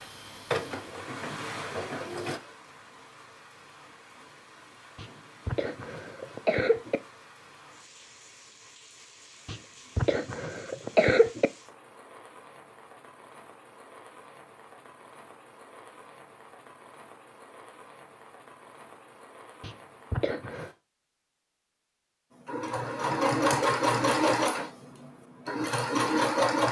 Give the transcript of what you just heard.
(no speech)